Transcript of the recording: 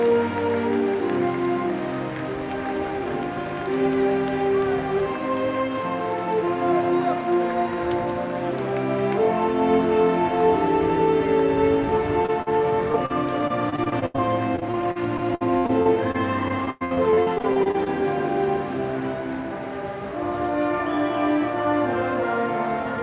(no speech)